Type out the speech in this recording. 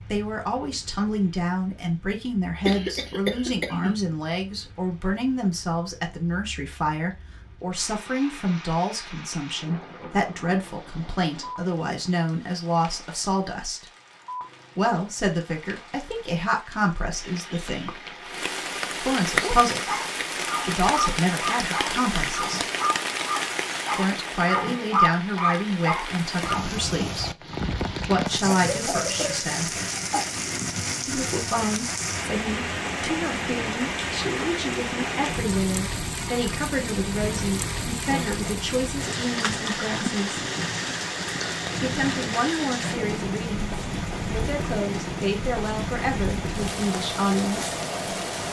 They were always tumbling down and breaking their heads, or losing arms and legs, or burning themselves at the nursery fire, or suffering from doll's consumption, that dreadful complaint otherwise known as loss of sawdust. "Well," said the vicar, "I think a hot compress is the thing." Florence was puzzled. The dolls had never had hot compresses. Florence quietly laid down her riding whip and tucked up her sleeves. "What shall I do first?" she said. "Little Bunny," said he, "do not fear me. She leads you with me everywhere." Then he covered her with roses and fed her with the choicest leaves and grasses. He attempted one more series of readings. With their clothes, bade farewell forever to his English audience.